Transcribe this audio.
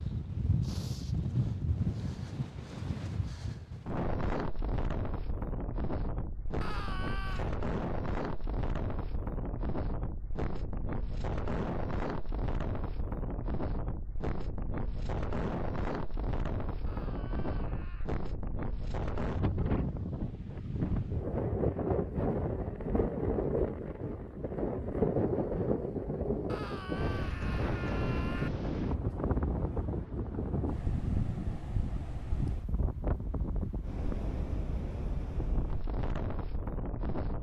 (no speech)